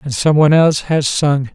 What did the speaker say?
and someone else has sung